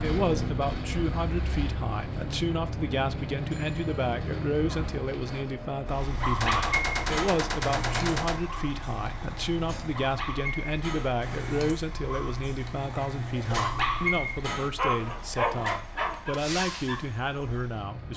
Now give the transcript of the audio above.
It was about 200 feet high, and soon after the gas began to enter the bag, it rose until it was nearly 5,000 feet high. It was about 200 feet high, and soon after the gas began to enter the bag, it rose until it was nearly 5,000 feet high. Enough for the first stage, said Tom. But I'd like you to handle her now.